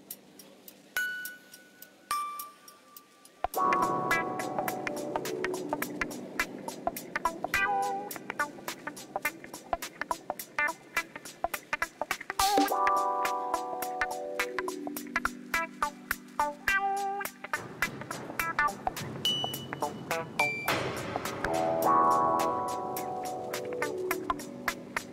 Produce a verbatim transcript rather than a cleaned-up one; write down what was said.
(no speech)